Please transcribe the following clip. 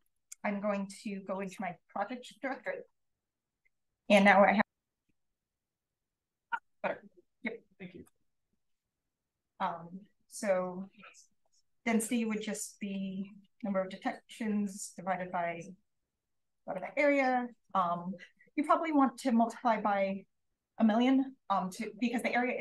I'm going to go into my project directory. And now I have, yep. Thank you. So density would just be number of detections divided by whatever that area. You probably want to multiply by 1 million because the area